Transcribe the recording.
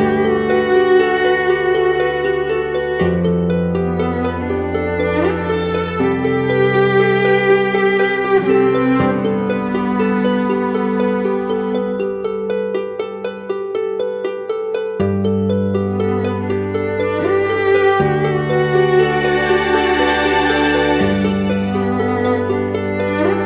(no speech)